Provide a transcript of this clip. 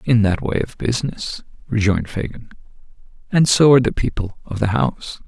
in that way of business, rejoined Fagin. And so are the people of the house.